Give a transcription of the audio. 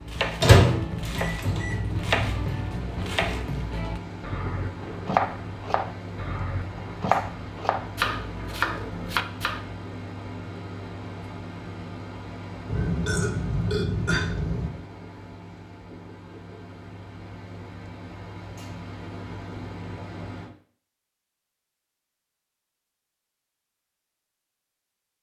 (no speech)